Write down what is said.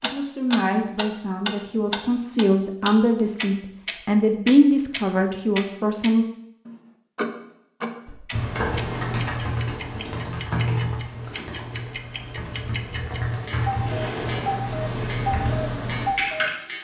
He was surmised by some that he was concealed under the seat, and that being discovered, he was for some